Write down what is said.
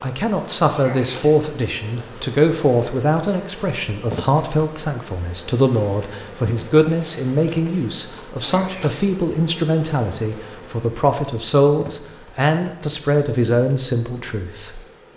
I cannot suffer this 4th edition to go forth without an expression of heartfelt thankfulness to the Lord for his goodness in making use of such a feeble instrumentality for the profit of souls and the spread of his own simple truth.